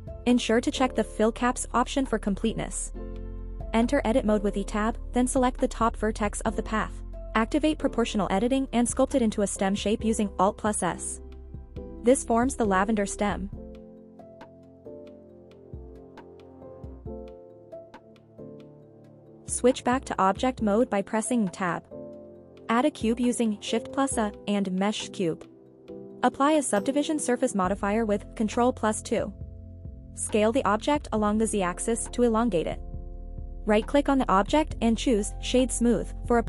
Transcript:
Ensure to check the Fill Caps option for completeness. Enter Edit Mode with E-tab, then select the top vertex of the path. Activate Proportional Editing and sculpt it into a stem shape using Alt+S. This forms the lavender stem. Switch back to Object Mode by pressing Tab. Add a cube using Shift+A and Mesh Cube. Apply a Subdivision Surface modifier with Ctrl+2. Scale the object along the Z-axis to elongate it. Right-click on the object and choose Shade Smooth for a